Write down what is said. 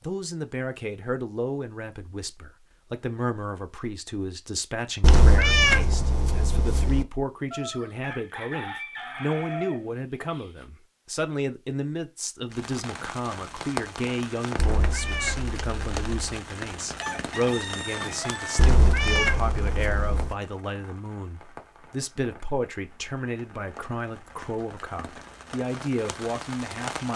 Those in the barricade heard a low and rapid whisper, like the murmur of a priest who is dispatching a prayer in haste. As for the 3 poor creatures who inhabited Corinth, no one knew what had become of them. Suddenly, in the midst of the dismal calm, a clear, gay young voice, which seemed to come from the Rue Saint-Denis, rose and began to sing distinctly the old popular air of By the Light of the Moon. This bit of poetry terminated by a cry like the crow of a cock. The idea of walking the half-mile